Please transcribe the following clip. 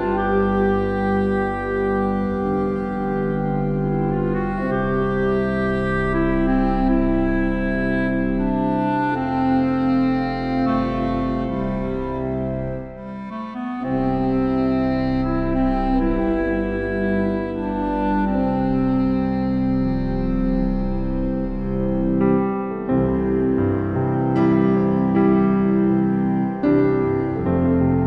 (no speech)